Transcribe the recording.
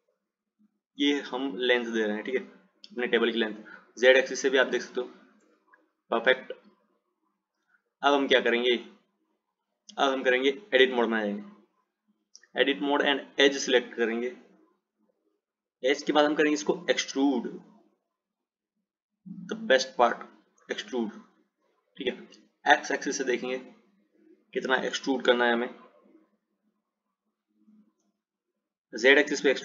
ये हम लेंथ दे रहे हैं, ठीक है, अपने टेबल की लेंथ। जेड एक्सिस से भी आप देख सकते हो, परफेक्ट। अब हम क्या करेंगे, अब हम करेंगे एडिट मोड में आ जाएंगे, edit mode and edge select करेंगे। एज के बाद हम करेंगे इसको extrude, the best part extrude, ठीक है। एक्स एक्सिस से देखेंगे कितना एक्सट्रूड करना है हमें, जेड एक्सिस पे